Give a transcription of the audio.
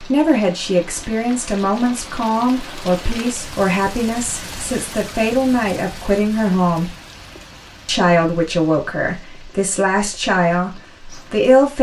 Never had she experienced a moment's calm or peace or happiness since the fatal night of quitting her home. Child which awoke her, this last child, the ill